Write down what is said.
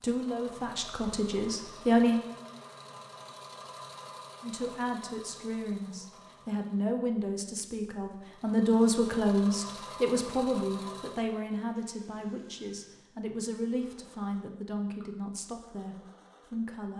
2 low thatched cottages, and to add to its dreariness, they had no windows to speak of, and the doors were closed. It was probably that they were inhabited by witches, and it was a relief to find that the donkey did not stop there. From colour,